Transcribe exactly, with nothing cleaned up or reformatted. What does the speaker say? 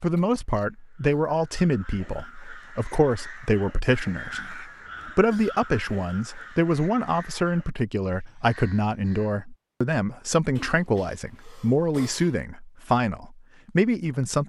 For the most part, they were all timid people. Of course, they were petitioners. But of the uppish ones, there was one officer in particular I could not endure. For them, something tranquilizing, morally soothing, final, maybe even something